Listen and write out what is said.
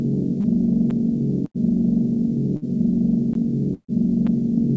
(no speech)